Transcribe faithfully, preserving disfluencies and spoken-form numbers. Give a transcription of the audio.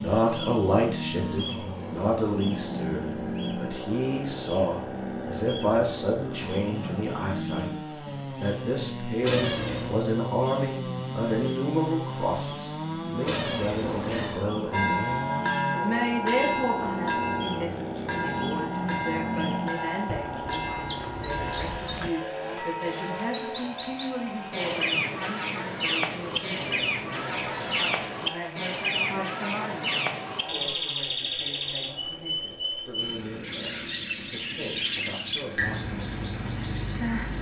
Not a light shifted, not a leaf stirred, but he saw, as if by a sudden change in the eyesight, that this paling was an army of innumerable crosses linked together over hill and vale. May therefore perhaps be necessary in order to preserve both men and angels in this state of rectitude, that they should have continually before them the punishment of their iniquities, and they hope that by some other means cause for rectitude may be prevented. Brilliant insight. The case of our philosophical.